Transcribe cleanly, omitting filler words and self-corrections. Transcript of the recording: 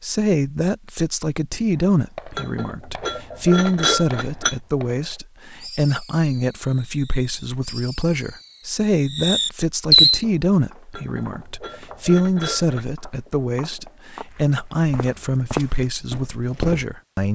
"Say, that fits like a T, don't it?" he remarked, feeling the set of it at the waist, and eyeing it from a few paces with real pleasure. "Say, that fits like a T, don't it?" he remarked, feeling the set of it at the waist, and eyeing it from a few paces with real pleasure.